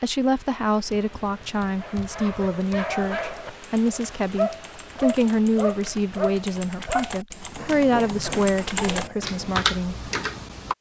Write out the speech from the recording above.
As she left the house 8 o'clock chimed from the steeple of a near church, and Mrs. Kebby, clinking her newly received wages in her pocket, hurried out of the square to do her Christmas marketing.